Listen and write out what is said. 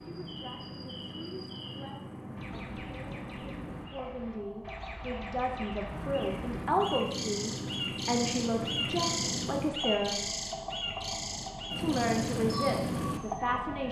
With dozens of frills and elbow sleeves, and she looked just like a seraph. To learn to resist the fascination